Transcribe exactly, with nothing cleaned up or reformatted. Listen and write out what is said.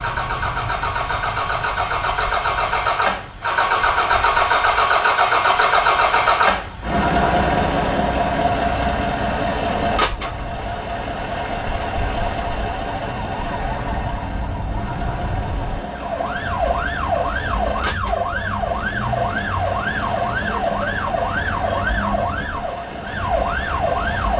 (no speech)